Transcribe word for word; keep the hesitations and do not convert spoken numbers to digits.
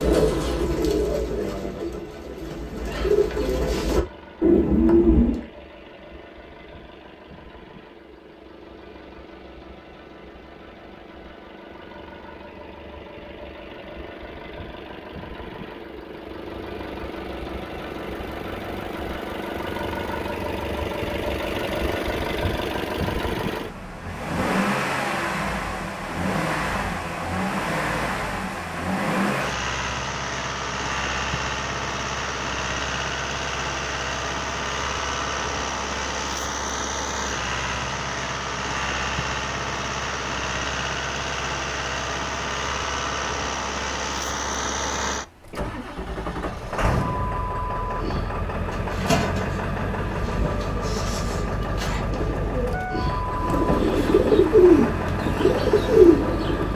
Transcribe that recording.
(no speech)